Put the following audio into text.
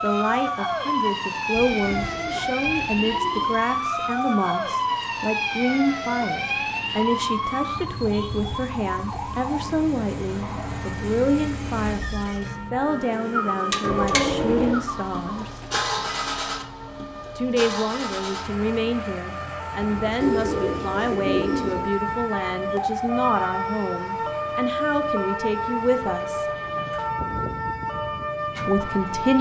the light of hundreds of glowworms shone amidst the grass and the moss like green fire, and if she touched a twig with her hand ever so lightly, the brilliant fireflies fell down around her like shooting stars. 2 days longer we can remain here, and then must we fly away to a beautiful land which is not our home. And how can we take you with us? With continued